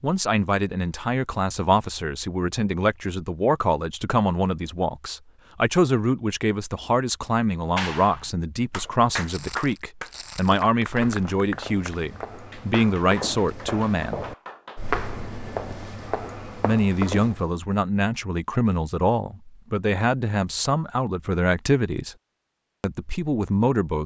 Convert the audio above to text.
Once I invited an entire class of officers who were attending lectures at the War College to come on one of these walks. I chose a route which gave us the hardest climbing along the rocks and the deepest crossings of the creek, and my army friends enjoyed it hugely, being the right sort to a man. Many of these young fellows were not naturally criminals at all, but they had to have some outlet for their activities. That the people with motorboats